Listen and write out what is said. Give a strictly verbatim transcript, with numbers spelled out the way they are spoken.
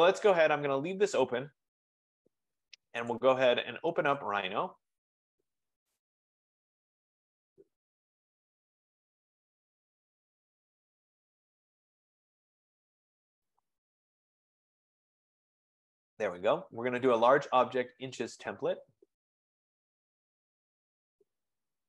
let's go ahead. I'm going to leave this open, and we'll go ahead and open up Rhino. There we go. We're going to do a large object inches template.